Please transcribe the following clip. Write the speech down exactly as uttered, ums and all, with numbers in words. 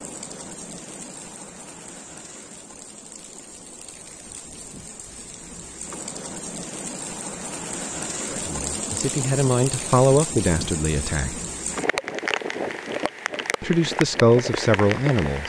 As if he had in mind to follow up the dastardly attack. Introduced the skulls of several animals.